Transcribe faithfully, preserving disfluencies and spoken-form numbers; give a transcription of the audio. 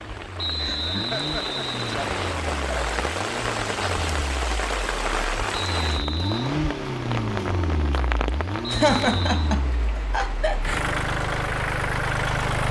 (no speech)